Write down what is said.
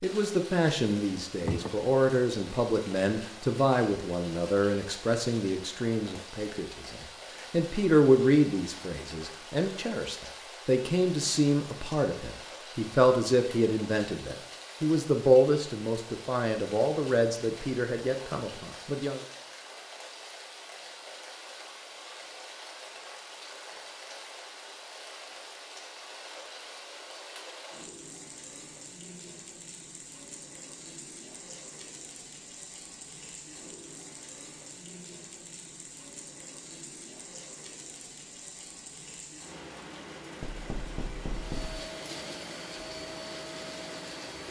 It was the fashion these days for orators and public men to vie with one another in expressing the extremes of patriotism, and Peter would read these phrases and cherish them. They came to seem a part of him. He felt as if he had invented them. He was the boldest and most defiant of all the Reds that Peter had yet come upon. But young